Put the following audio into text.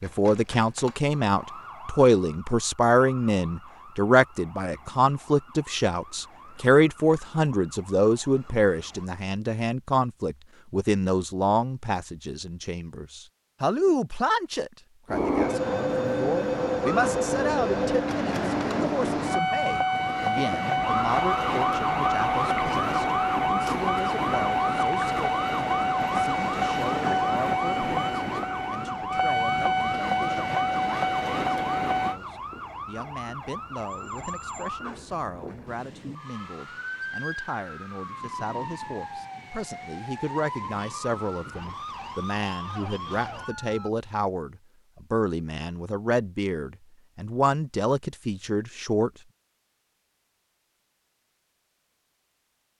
Before the council came out, toiling, perspiring men, directed by a conflict of shouts, carried forth hundreds of those who had perished in the hand-to-hand conflict within those long passages and chambers. "Halloo, Planchet!" cried the Gascon from the door. "We must set out in 10 minutes to give the horses some hay." Again, the moderate fortune which Athos possessed, concealed as it was so skillfully, seemed to show his artful appearances and to betray a latent ambition which might place. The young man bent low, with an expression of sorrow and gratitude mingled, and retired in order to saddle his horse. Presently he could recognize several of them. The man who had rapped the table at Howard, a burly man with a red beard, and one delicate-featured, short,